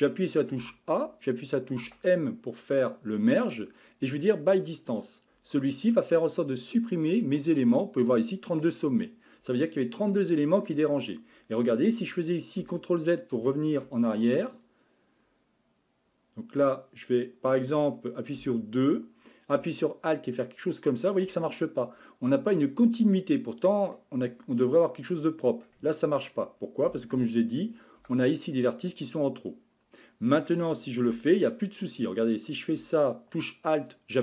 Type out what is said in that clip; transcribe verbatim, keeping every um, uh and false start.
j'appuie sur la touche A, j'appuie sur la touche M pour faire le merge, et je vais dire by distance. Celui-ci va faire en sorte de supprimer mes éléments. Vous pouvez voir ici trente-deux sommets. Ça veut dire qu'il y avait trente-deux éléments qui dérangeaient. Et regardez, si je faisais ici contrôle Z pour revenir en arrière, donc là, je vais par exemple appuyer sur deux, appuyer sur Alt et faire quelque chose comme ça, vous voyez que ça ne marche pas. On n'a pas une continuité, pourtant on, a, on devrait avoir quelque chose de propre. Là, ça ne marche pas. Pourquoi? Parce que comme je vous ai dit, on a ici des vertices qui sont en trop. Maintenant, si je le fais, il n'y a plus de souci. Regardez, si je fais ça, touche Alt, j'appuie.